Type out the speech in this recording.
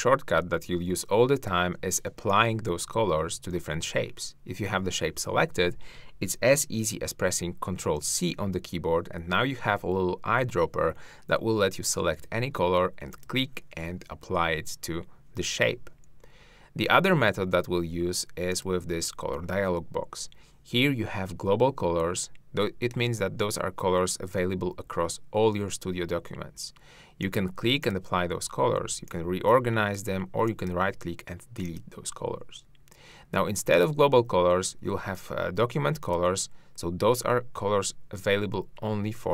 shortcut that you'll use all the time is applying those colors to different shapes. If you have the shape selected, it's as easy as pressing Ctrl+C on the keyboard, and now you have a little eyedropper that will let you select any color and click and apply it to the shape. The other method that we'll use is with this color dialog box. Here you have global colors. It means that those are colors available across all your Studio documents. You can click and apply those colors. You can reorganize them, or you can right-click and delete those colors. Now, instead of global colors, you'll have document colors. So those are colors available only for